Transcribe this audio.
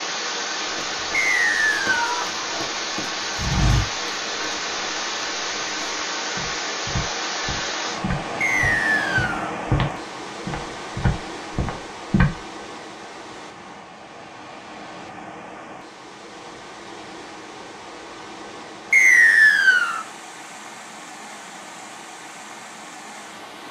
(no speech)